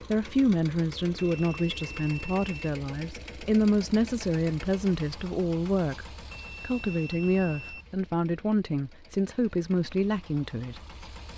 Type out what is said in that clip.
There are few men, for instance, who would not wish to spend part of their lives in the most necessary and pleasantest of all work, cultivating the earth, and found it wanting, since hope is mostly lacking to it.